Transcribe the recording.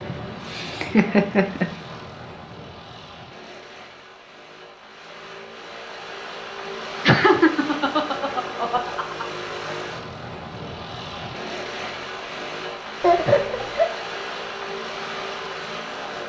(no speech)